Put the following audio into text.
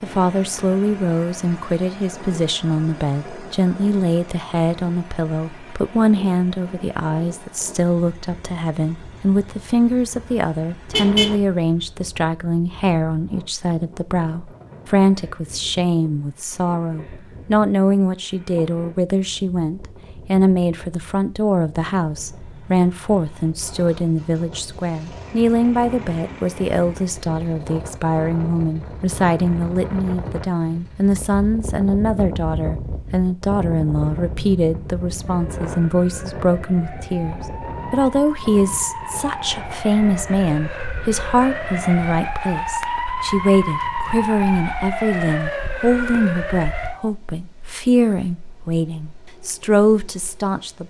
The father slowly rose and quitted his position on the bed, gently laid the head on the pillow, put one hand over the eyes that still looked up to heaven, and with the fingers of the other tenderly arranged the straggling hair on each side of the brow. Frantic with shame, with sorrow, not knowing what she did or whither she went, Anna made for the front door of the house, ran forth and stood in the village square. Kneeling by the bed was the eldest daughter of the expiring woman, reciting the litany of the dying, and the sons and another daughter and a daughter-in-law repeated the responses in voices broken with tears. But although he is such a famous man, his heart was in the right place. She waited, quivering in every limb, holding her breath, hoping, fearing, waiting, strove to staunch the